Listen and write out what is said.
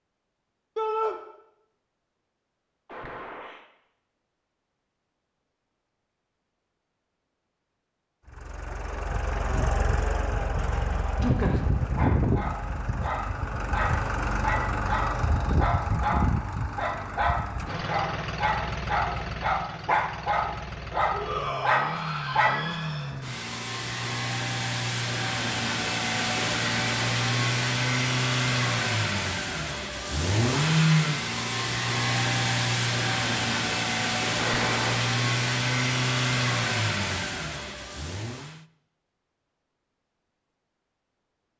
Lucas,